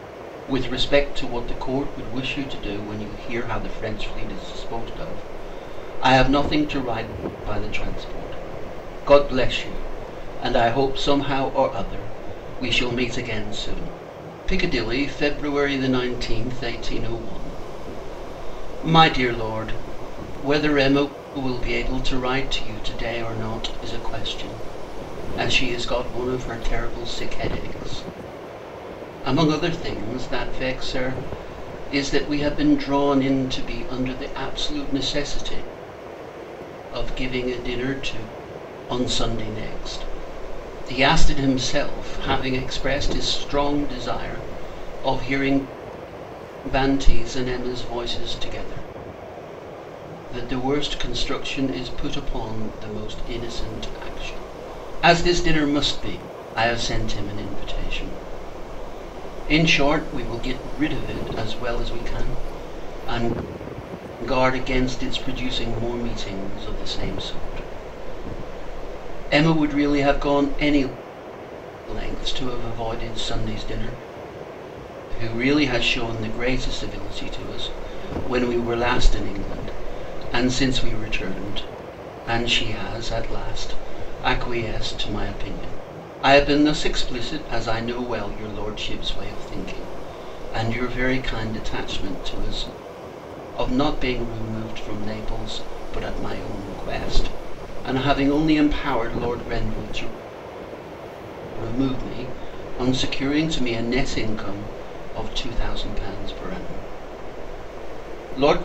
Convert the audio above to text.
With respect to what the court would wish you to do when you hear how the French fleet is disposed of, I have nothing to write by the transport. God bless you, and I hope somehow or other we shall meet again soon. Piccadilly, February the 19th, 1801. My dear Lord, whether Emma will be able to write to you today or not is a question, as she has got one of her terrible sick headaches. Among other things that vex her is that we have been drawn in to be under the absolute necessity of giving a dinner to on Sunday next. He asked it himself, having expressed his strong desire of hearing Banti's and Emma's voices together. That the worst construction is put upon the most innocent action. As this dinner must be, I have sent him an invitation. In short, we will get rid of it as well as we can, and guard against its producing more meetings of the same sort. Emma would really have gone any lengths to have avoided Sunday's dinner, who really has shown the greatest civility to us when we were last in England, and since we returned, and she has, at last, acquiesced to my opinion. I have been thus explicit as I know well your Lordship's way of thinking, and your very kind attachment to us, of not being removed from Naples but at my own request, and having only empowered Lord Grenville to remove me on securing to me a net income of £2,000 per annum. Lord